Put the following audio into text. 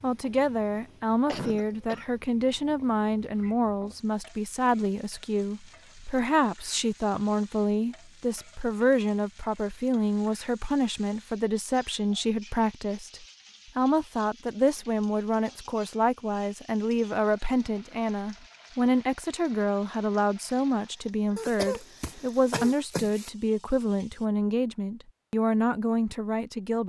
Altogether, Alma feared that her condition of mind and morals must be sadly askew. Perhaps, she thought mournfully, this perversion of proper feeling was her punishment for the deception she had practiced. Alma thought that this whim would run its course likewise, and leave a repentant Anna. When an Exeter girl had allowed so much to be inferred, it was understood to be equivalent to an engagement. "You are not going to write to Gilbert